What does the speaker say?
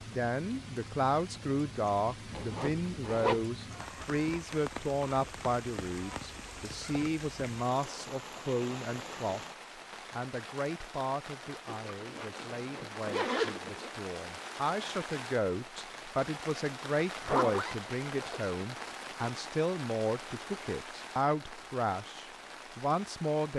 Then the clouds grew dark, the wind rose, trees were torn up by the roots, the sea was a mass of foam and froth, and a great part of the isle was laid waste with the storm. I shot a goat, but it was a great joy to bring it home, and still more to cook it. Out crash! Once more